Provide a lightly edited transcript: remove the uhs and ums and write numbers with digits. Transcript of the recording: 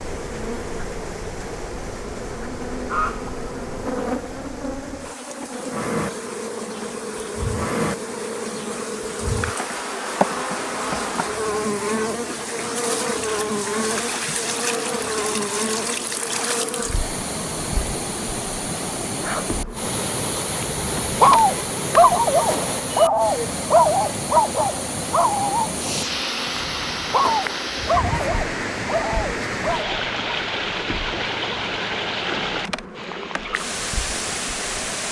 (no speech)